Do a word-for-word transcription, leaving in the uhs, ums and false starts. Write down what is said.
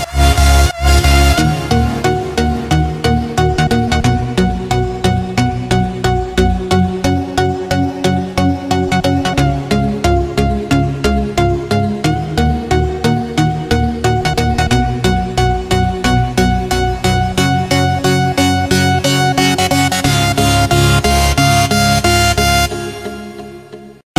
(no speech)